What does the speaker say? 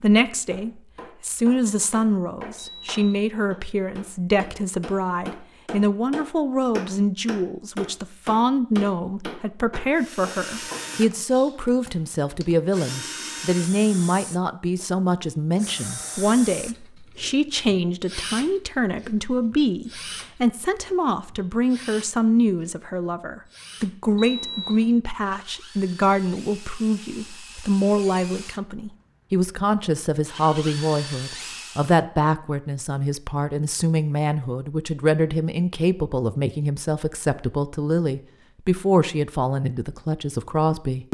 The next day, as soon as the sun rose, she made her appearance, decked as a bride, in the wonderful robes and jewels which the fond gnome had prepared for her. He had so proved himself to be a villain that his name might not be so much as mentioned. One day, she changed a tiny turnip into a bee and sent him off to bring her some news of her lover. The great green patch in the garden will prove you with more lively company. He was conscious of his hobbly boyhood, of that backwardness on his part in assuming manhood which had rendered him incapable of making himself acceptable to Lily before she had fallen into the clutches of Crosby.